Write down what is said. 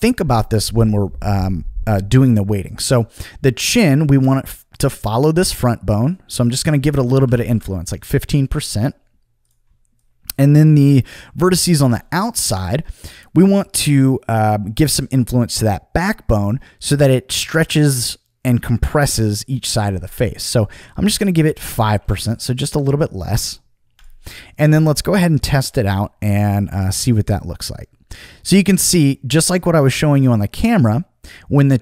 think about this when we're doing the weighting. So the chin, we want it to follow this front bone. So I'm just going to give it a little bit of influence, like 15%. And then the vertices on the outside, we want to give some influence to that backbone so that it stretches and compresses each side of the face. So I'm just going to give it 5%, so just a little bit less. And then let's go ahead and test it out and see what that looks like. So you can see, just like what I was showing you on the camera, when the